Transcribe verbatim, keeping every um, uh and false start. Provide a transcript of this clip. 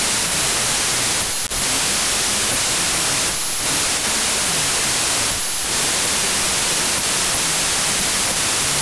(no speech)